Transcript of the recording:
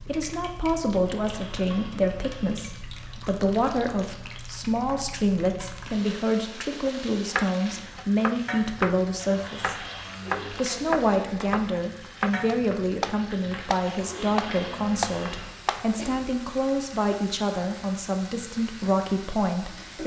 It is not possible to ascertain their thickness, but the water of small streamlets can be heard trickling through the stones many feet below the surface. The snow-white gander, invariably accompanied by his darker consort, and standing close by each other on some distant rocky point,